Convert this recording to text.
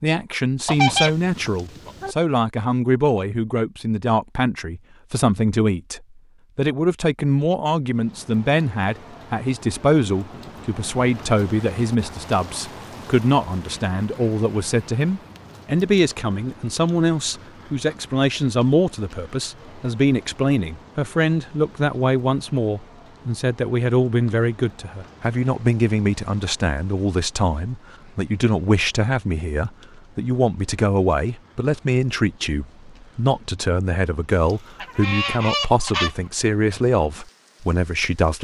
The action seemed so natural, so like a hungry boy who gropes in the dark pantry for something to eat, that it would have taken more arguments than Ben had at his disposal to persuade Toby that his Mr. Stubbs could not understand all that was said to him. Enderby is coming, and someone else whose explanations are more to the purpose has been explaining. Her friend looked that way once more and said that we had all been very good to her. Have you not been giving me to understand all this time that you do not wish to have me here, that you want me to go away? But let me entreat you not to turn the head of a girl whom you cannot possibly think seriously of whenever she does